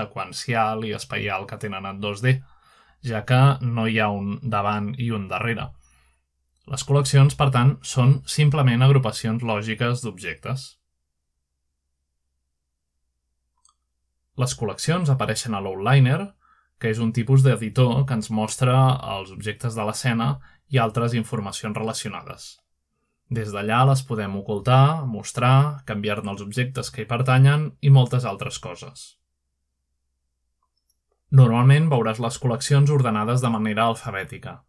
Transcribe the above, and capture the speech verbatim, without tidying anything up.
seqüencial i espaial que tenen en dos D, ja que no hi ha un davant i un darrere. Les col·leccions, per tant, són simplement agrupacions lògiques d'objectes. Les col·leccions apareixen a l'outliner, que és un tipus d'editor que ens mostra els objectes de l'escena i altres informacions relacionades. Des d'allà les podem ocultar, mostrar, canviar-ne els objectes que hi pertanyen i moltes altres coses. Normalment veuràs les col·leccions ordenades de manera alfabètica.